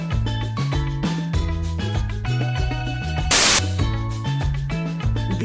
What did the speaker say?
(no speech)